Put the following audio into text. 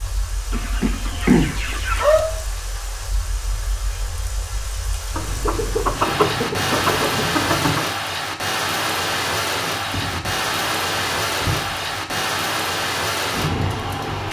(no speech)